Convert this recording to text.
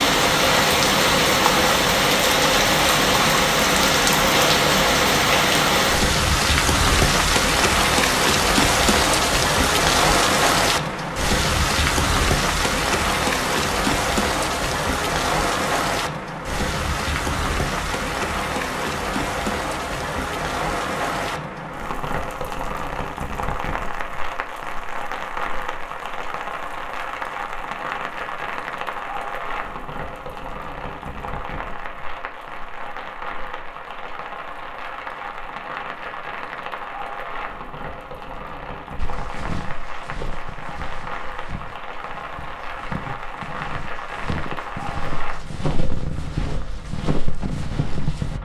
(no speech)